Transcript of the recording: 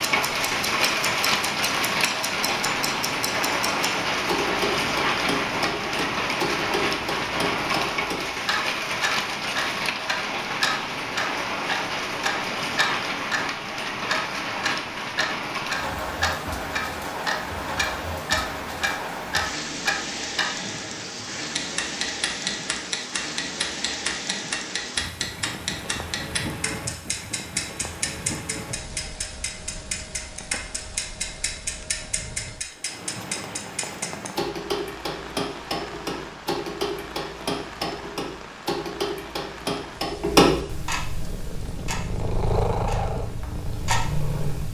(no speech)